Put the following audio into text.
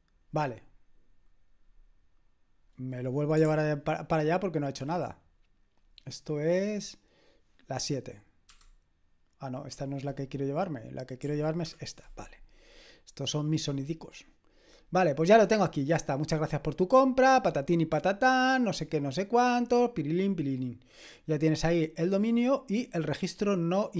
Vale. Me lo vuelvo a llevar para allá porque no ha hecho nada. Esto es la 7. Ah, no, esta no es la que quiero llevarme. La que quiero llevarme es esta. Vale. Estos son mis sonidicos. Vale, pues ya lo tengo aquí. Ya está. Muchas gracias por tu compra. Patatín y patatán. No sé qué, no sé cuánto. Pirilín, pirilín. Ya tienes ahí el dominio y el registro no